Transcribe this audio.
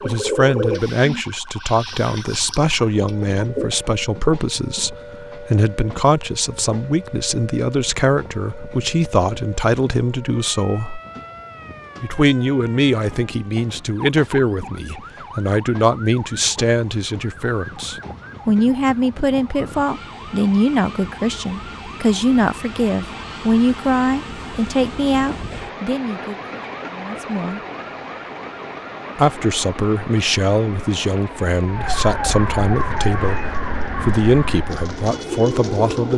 But his friend had been anxious to talk down this special young man for special purposes, and had been conscious of some weakness in the other's character which he thought entitled him to do so. "Between you and me, I think he means to interfere with me, and I do not mean to stand his interference." "When you have me put in pitfall, then you not good Christian, 'cause you not forgive. When you cry and take me out, then you good Christian once more." After supper, Michel, with his young friend, sat some time at the table, for the innkeeper had brought forth a bottle of